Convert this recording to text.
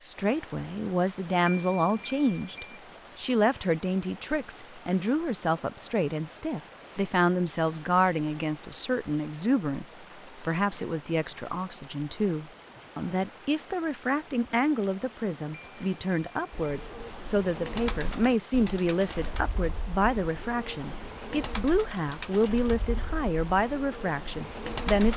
Straightway was the damsel all changed. She left her dainty tricks and drew herself up straight and stiff. They found themselves guarding against a certain exuberance, perhaps it was the extra oxygen too, that if the refracting angle of the prism be turned upwards, so that the paper may seem to be lifted upwards by the refraction, its blue half will be lifted higher by the refraction than its